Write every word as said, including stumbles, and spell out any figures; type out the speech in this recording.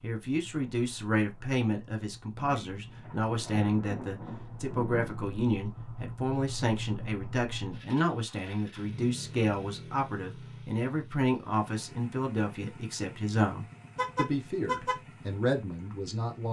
He refused to reduce the rate of payment of his compositors, notwithstanding that the Typographical Union had formally sanctioned a reduction, and notwithstanding that the reduced scale was operative in every printing office in Philadelphia except his own. To be feared, and Redmond was not long